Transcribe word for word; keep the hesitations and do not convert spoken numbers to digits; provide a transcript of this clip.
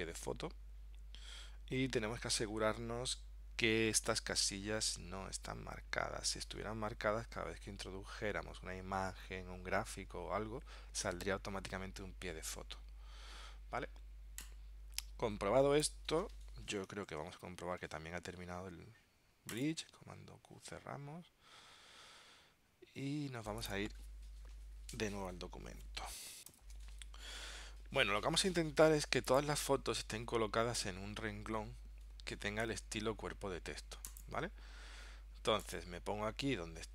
de foto y tenemos que asegurarnos que estas casillas no están marcadas. Si estuvieran marcadas, cada vez que introdujéramos una imagen, un gráfico o algo, saldría automáticamente un pie de foto. ¿Vale? Comprobado esto, yo creo que vamos a comprobar que también ha terminado el bridge. Comando Q, cerramos y nos vamos a ir de nuevo al documento. Bueno, lo que vamos a intentar es que todas las fotos estén colocadas en un renglón que tenga el estilo cuerpo de texto, ¿vale? Entonces me pongo aquí donde